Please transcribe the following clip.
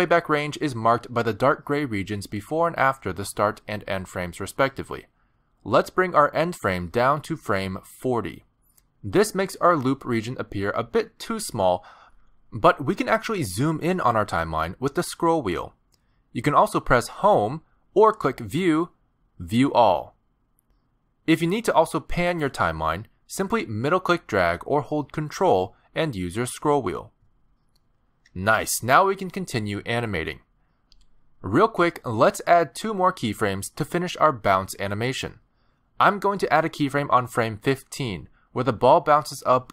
playback range is marked by the dark gray regions before and after the start and end frames respectively. Let's bring our end frame down to frame 40. This makes our loop region appear a bit too small, but we can actually zoom in on our timeline with the scroll wheel. You can also press Home or click View, View All. If you need to also pan your timeline, simply middle-click drag or hold Control and use your scroll wheel. Nice, now we can continue animating. Real quick, let's add 2 more keyframes to finish our bounce animation. I'm going to add a keyframe on frame 15, where the ball bounces up